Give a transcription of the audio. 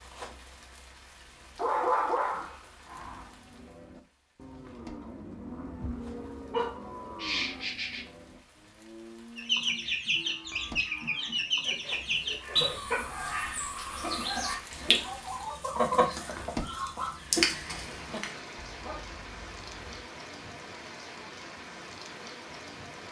(no speech)